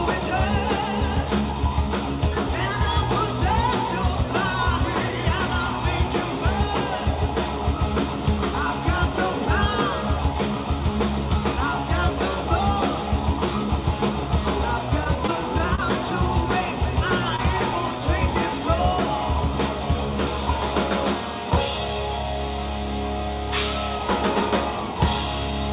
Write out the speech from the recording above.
(no speech)